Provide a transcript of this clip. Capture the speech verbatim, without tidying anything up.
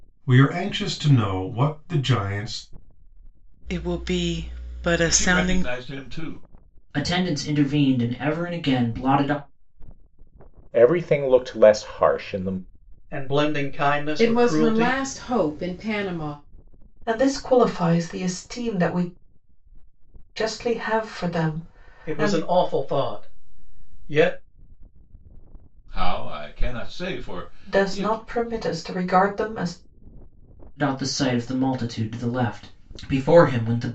We are anxious to know what the giants... It will be but a she sounding... recognized him too. Attendants intervened and ever and again blotted up. Everything looked less harsh in them. And blending kindness with cruelty. It was her last hope in Panama. And this qualifies the esteem that we justly have for them. It was and... an awful thought. Yet... How, I cannot say, for... Does you... not permit us to regard them as... Out the sight of the multitude to the left. Before him went the